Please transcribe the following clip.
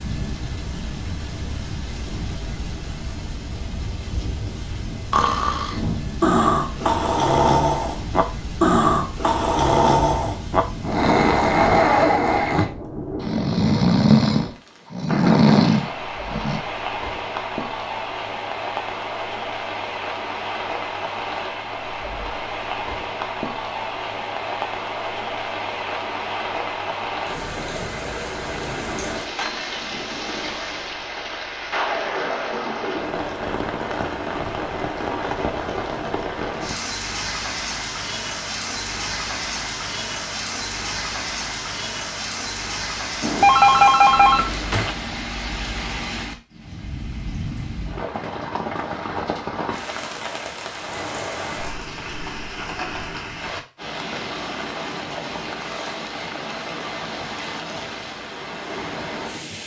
(no speech)